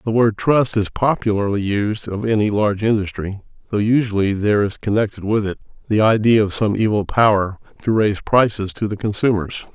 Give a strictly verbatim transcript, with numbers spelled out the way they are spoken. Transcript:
The word trust is popularly used of any large industry, though usually there is connected with it the idea of some evil power to raise prices to the consumers.